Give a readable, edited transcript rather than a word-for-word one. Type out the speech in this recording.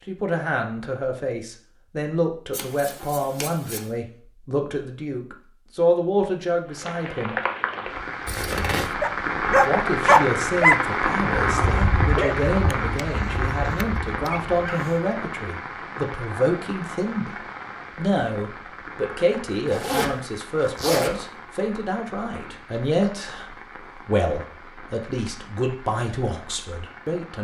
She put a hand to her face, then looked at the wet palm wonderingly, looked at the Duke, saw the water jug beside him. What if she had saved for Paris that which again and again she had meant to graft onto her repertory, the provoking Thimble? No, but Katie, at Florence's first words, fainted outright. And yet, well, at least goodbye to Oxford. Great